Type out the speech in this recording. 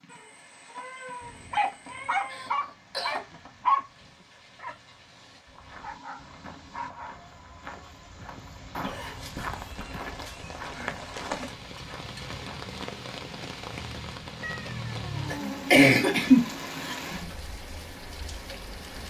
(no speech)